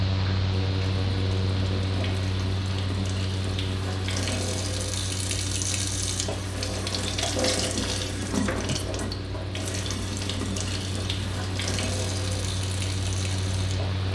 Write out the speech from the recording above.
(no speech)